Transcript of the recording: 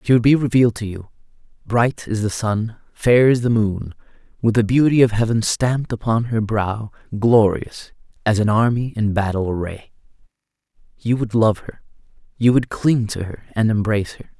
He would be revealed to you. Bright is the sun, fair is the moon, with the beauty of heaven stamped upon her brow, glorious as an army in battle array. You would love her. You would cling to her and embrace her.